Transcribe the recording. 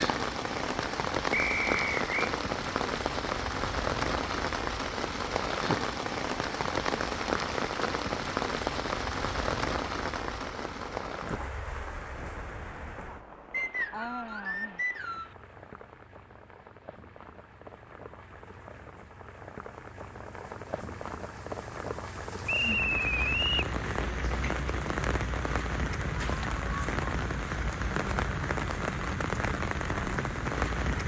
(no speech)